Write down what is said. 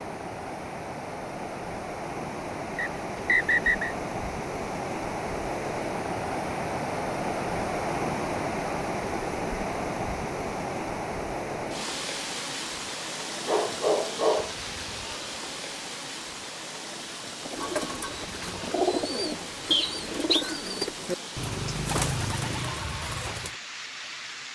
(no speech)